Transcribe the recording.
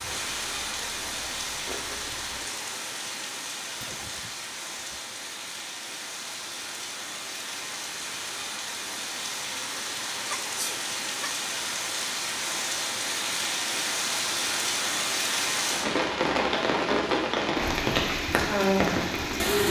(no speech)